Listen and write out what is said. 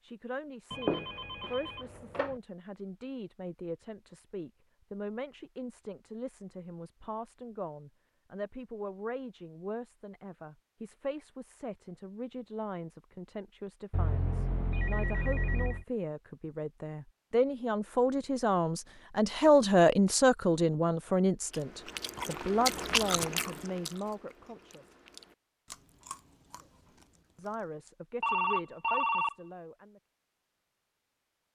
She could only see, for if Mr. Thornton had indeed made the attempt to speak, the momentary instinct to listen to him was past and gone, and their people were raging worse than ever. His face was set into rigid lines of contemptuous defiance. Neither hope nor fear could be read there. Then he unfolded his arms and held her encircled in one for an instant. The blood flowing had made Margaret conscious, desirous of getting rid of both Mr. Lowe and